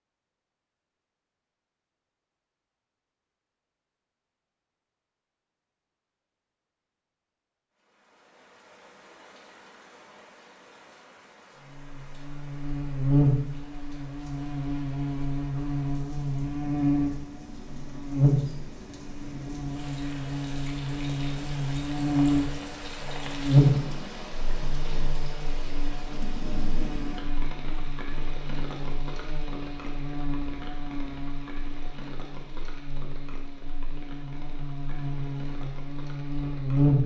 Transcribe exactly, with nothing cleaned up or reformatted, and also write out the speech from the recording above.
Mm-hmm.